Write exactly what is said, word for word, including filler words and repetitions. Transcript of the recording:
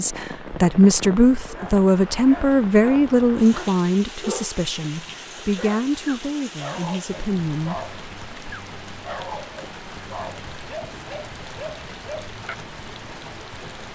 that Mister Booth, though of a temper very little inclined to suspicion, began to waver in his opinion.